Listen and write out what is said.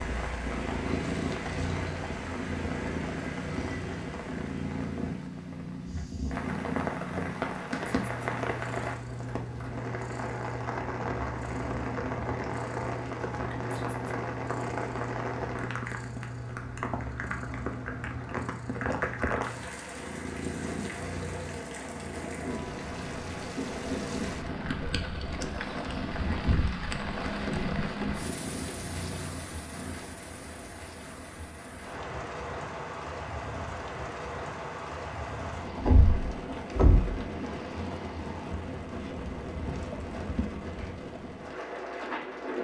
(no speech)